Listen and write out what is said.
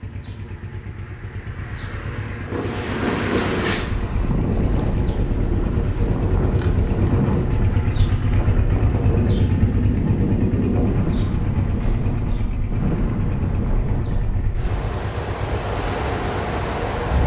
(no speech)